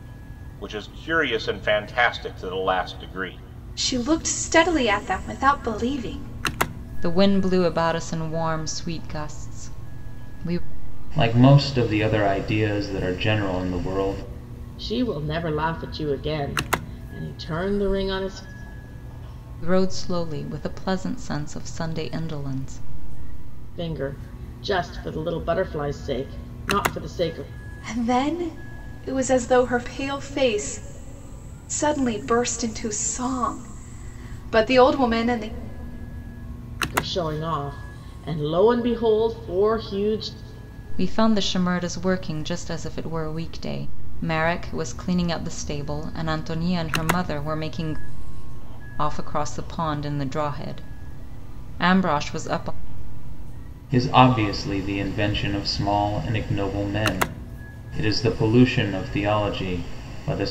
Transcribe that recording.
which is curious and fantastic to the last degree. She looked steadily at them without believing. The wind blew about us in warm, sweet gusts. Like most of the other ideas that are general in the world. She will never laugh at you again. And he turned the ring on his... We rode slowly, with a pleasant sense of Sunday indolence. Finger, just for the little butterfly's sake, not for the sake of... And then, it was as though her pale face suddenly burst into song. But the old woman and the... were showing off, and lo and behold, 4 huge... We found the Shimerdas working just as if it were a weekday. Marek was cleaning out the stable, and Antonia and her mother were making... off across the pond in the drawhead. Ambrosch was up... is obviously the invention of small and ignoble men. It is the pollution of theology by the